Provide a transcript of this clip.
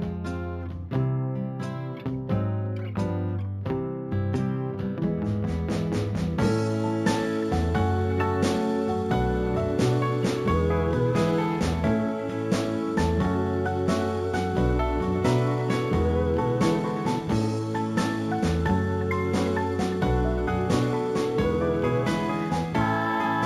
(no speech)